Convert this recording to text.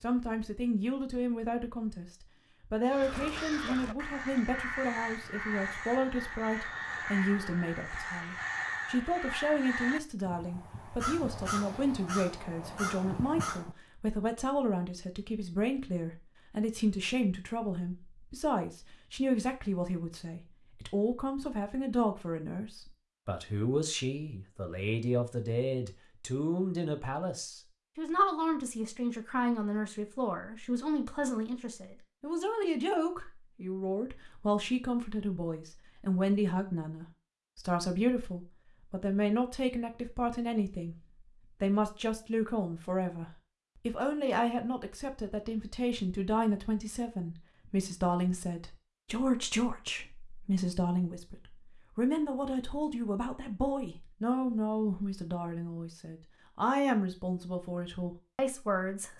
Sometimes the thing yielded to him without a contest, but there were occasions when it would have been better for the house if he had swallowed his pride and used a made-up tie. She thought of showing it to Mr. Darling, but he was topping up winter greatcoats for John and Michael, with a wet towel around his head to keep his brain clear, and it seemed a shame to trouble him. Besides, she knew exactly what he would say. It all comes of having a dog for a nurse. But who was she, the lady of the dead, tombed in a palace? She was not alarmed to see a stranger crying on the nursery floor. She was only pleasantly interested. It was only a joke, he roared, while she comforted her boys, and Wendy hugged Nana. Stars are beautiful, but they may not take an active part in anything. They must just look on forever. If only I had not accepted that invitation to dine at 27, Mrs. Darling said. George, Mrs. Darling whispered. Remember what I told you about that boy? No, Mr. Darling always said. I am responsible for it all. Nice words.